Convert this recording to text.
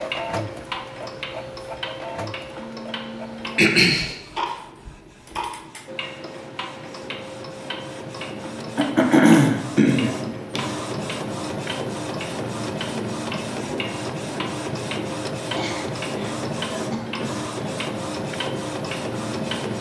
(no speech)